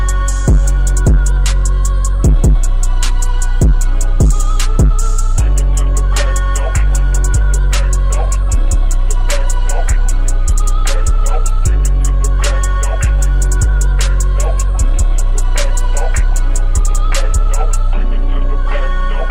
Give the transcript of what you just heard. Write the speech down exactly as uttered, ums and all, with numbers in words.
(no speech)